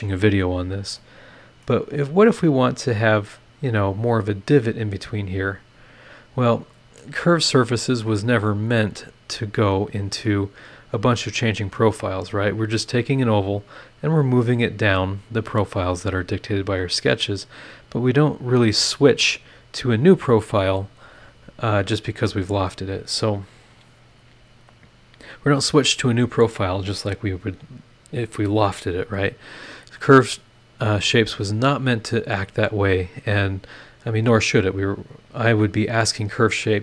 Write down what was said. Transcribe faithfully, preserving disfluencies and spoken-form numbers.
a video on this. But if, what if we want to have, you know, more of a divot in between here? Well, curved surfaces was never meant to go into a bunch of changing profiles, right? We're just taking an oval and we're moving it down the profiles that are dictated by our sketches, but we don't really switch to a new profile uh, just because we've lofted it. So we don't switch to a new profile just like we would if we lofted it, right? Curved uh, shapes was not meant to act that way, and I mean, nor should it. We were, I would be asking curved shape